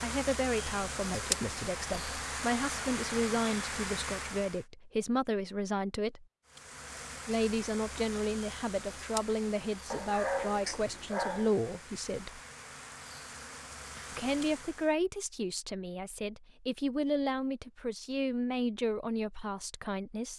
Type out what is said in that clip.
I have a very powerful motive, Mr. Dexter. My husband is resigned to the Scotch verdict. His mother is resigned to it. Ladies are not generally in the habit of troubling their heads about dry questions of law, he said. Can be of the greatest use to me, I said, if you will allow me to presume, Major, on your past kindness.